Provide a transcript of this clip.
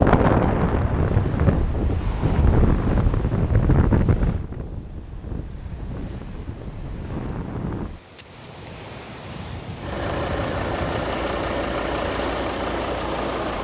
(no speech)